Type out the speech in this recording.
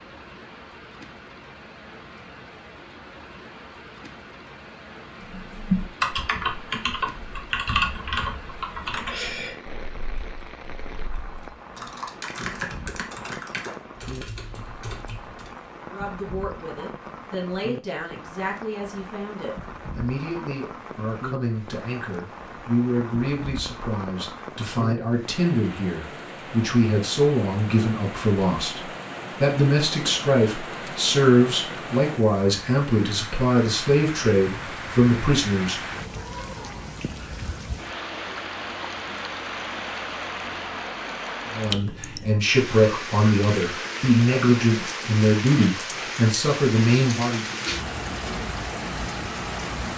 Rub the wart with it, then lay it down exactly as you found it. Immediately on our coming to anchor, we were agreeably surprised to find our tinder gear, which we had so long given up for lost. That domestic strife serves likewise amply to supply the slave trade from the prisoners. One and shipwreck on the other, being negligent in their duty, and suffer the main body